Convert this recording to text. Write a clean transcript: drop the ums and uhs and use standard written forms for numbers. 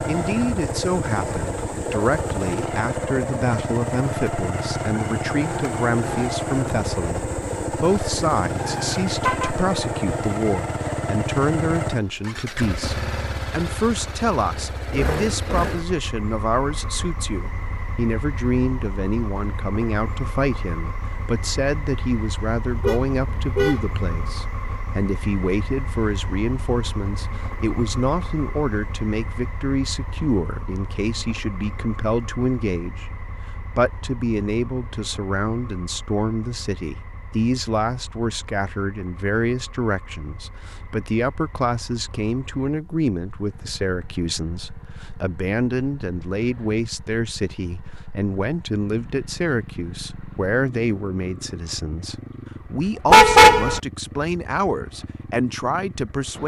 Indeed, it so happened, directly after the battle of Amphipolis and the retreat of Ramphius from Thessaly, both sides ceased to prosecute the war and turned their attention to peace. And first tell us if this proposition of ours suits you. He never dreamed of anyone coming out to fight him, but said that he was rather going up to view the place, and if he waited for his reinforcements, it was not in order to make victory secure in case he should be compelled to engage, but to be enabled to surround and storm the city. These last were scattered in various directions, but the upper classes came to an agreement with the Syracusans, abandoned and laid waste their city, and went and lived at Syracuse, where they were made citizens. We also must explain ours, and tried to persuade